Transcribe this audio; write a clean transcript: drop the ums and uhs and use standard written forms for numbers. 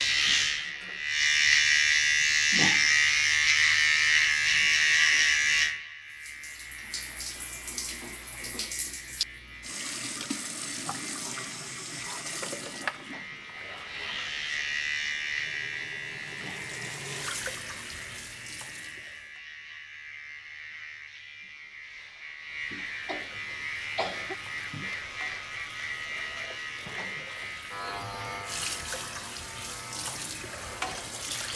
(no speech)